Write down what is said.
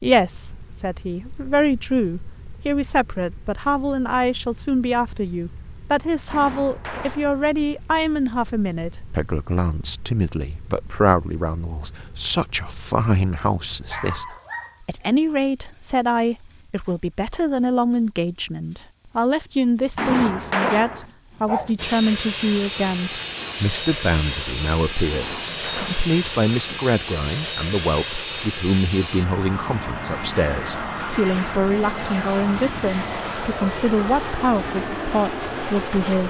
"Yes," said he, "very true. Here we separate, but Harville and I shall soon be after you. But hist, Harville, if you are ready, I am in half a minute." Pegler glanced timidly but proudly round the walls. "Such a fine house as this!" "At any rate," said I, "it will be better than a long engagement. I left you in this belief, and yet I was determined to see you again." Mr. Bounderby now appeared, accompanied by Mr. Gradgrind and the whelp, with whom he had been holding conference upstairs. Feelings were reluctant or indifferent to consider what powerful supports would be his.